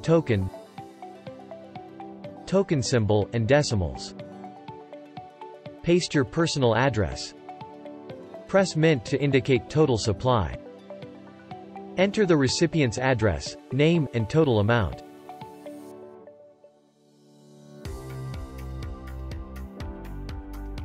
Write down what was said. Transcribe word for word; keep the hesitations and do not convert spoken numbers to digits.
token, token symbol, and decimals. Paste your personal address. Press Mint to indicate total supply. Enter the recipient's address, name, and total amount.